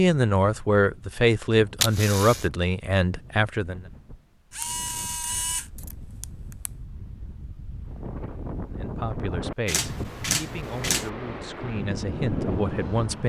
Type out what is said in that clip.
in the north, where the faith lived uninterruptedly, and after the in popular space, keeping only the root screen as a hint of what had once been.